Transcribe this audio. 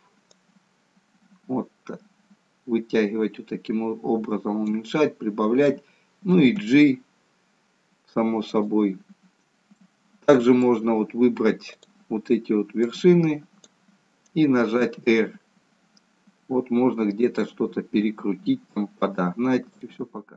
Вот вытягивать вот таким образом, уменьшать, прибавлять. Ну и G, само собой. Также можно вот выбрать вот эти вот вершины и нажать R. Вот можно где-то что-то перекрутить, там, подогнать, и все пока.